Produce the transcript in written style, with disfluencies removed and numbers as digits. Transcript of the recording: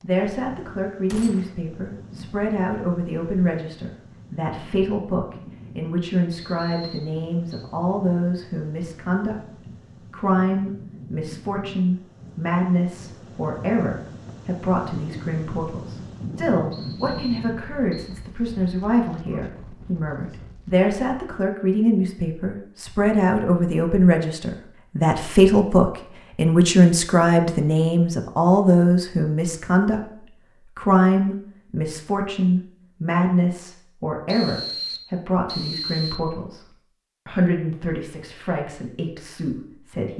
There sat the clerk reading a newspaper, spread out over the open register, that fatal book in which are inscribed the names of all those whom misconduct, crime, misfortune, madness, or error have brought to these grim portals. Still, what can have occurred since the prisoner's arrival here? He murmured. There sat the clerk reading a newspaper, spread out over the open register, that fatal book in which are inscribed the names of all those whom misconduct, crime, misfortune, madness, or error have brought to these grim portals. 136 francs and 8 sous, said he.